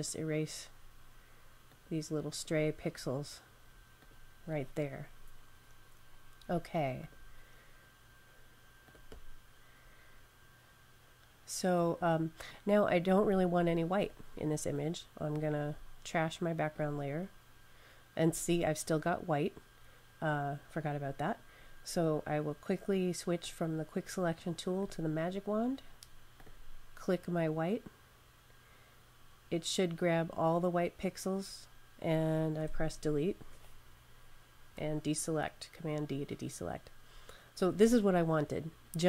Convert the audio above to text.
Just erase these little stray pixels right there. Okay. So now I don't really want any white in this image. I'm gonna trash my background layer and see I've still got white. Forgot about that. So I will quickly switch from the quick selection tool to the magic wand, click my white. It should grab all the white pixels, and I press delete and deselect, Command D to deselect. So this is what I wanted.